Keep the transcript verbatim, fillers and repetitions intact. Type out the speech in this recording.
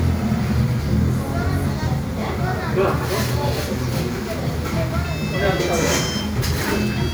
(no speech)